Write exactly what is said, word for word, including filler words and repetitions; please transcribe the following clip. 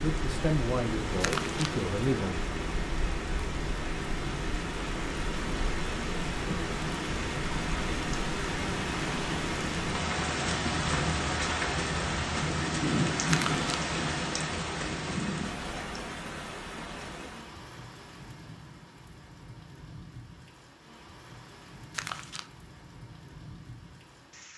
With the stem winding ball, secure the needle.